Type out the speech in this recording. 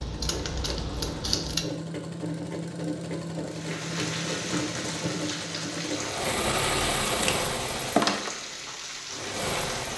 (no speech)